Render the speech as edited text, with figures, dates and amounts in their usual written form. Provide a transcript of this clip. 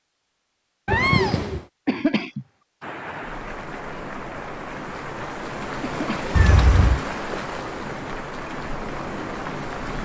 (no speech)